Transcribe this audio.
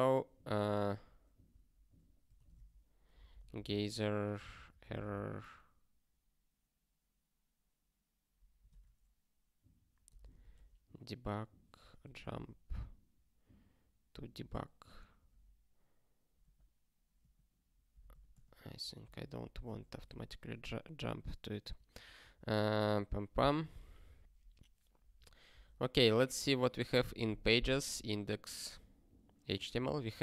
Geyser error debug jump to debug. I think I don't want automatically jump to it. Okay, let's see what we have in pages index HTML. We